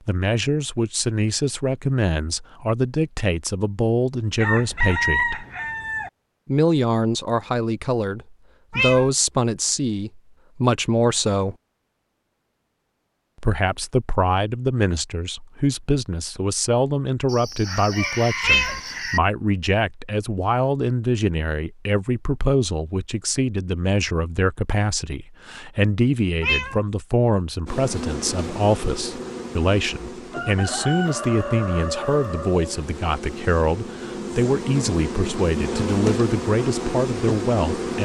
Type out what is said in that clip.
The measures which Sunesis recommends are the dictates of a bold and generous patriot. Mill yarns are highly colored, those spun at sea, much more so. Perhaps the pride of the ministers, whose business was seldom interrupted by reflection, might reject as wild and visionary every proposal which exceeded the measure of their capacity, and deviated from the forms and precedents of office, relation. And as soon as the Athenians heard the voice of the Gothic herald, they were easily persuaded to deliver the greatest part of their wealth